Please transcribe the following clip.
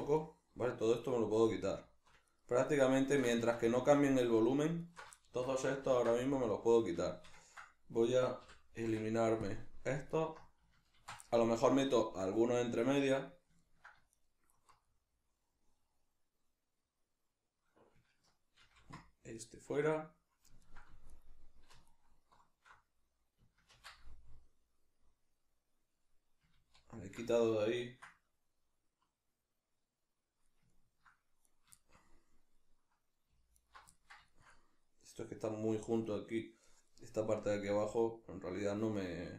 Vale, todo esto me lo puedo quitar. Prácticamente mientras que no cambien el volumen, todos estos ahora mismo me los puedo quitar. Voy a eliminarme esto. A lo mejor meto algunos entre medias. Este fuera. Le he quitado de ahí. Esto es que está muy junto aquí. Esta parte de aquí abajo en realidad no me